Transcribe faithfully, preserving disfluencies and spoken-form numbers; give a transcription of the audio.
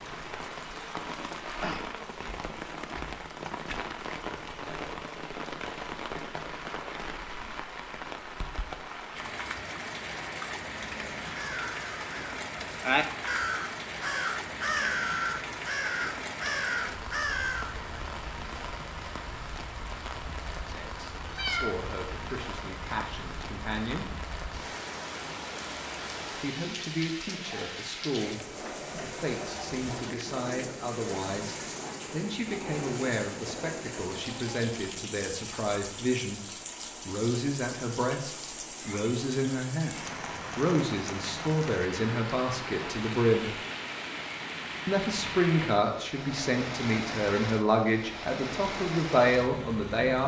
Đấy. For her capriciously passionate companion. He hoped to be a teacher at the school. Fate seemed to decide otherwise. Then she became aware of the spectacle she presented to their surprised vision. Roses at her breast, roses in her hat, roses and strawberries in her basket to the brim. And that a spring cart should be sent to meet her and her luggage at the top of the vale on the day after.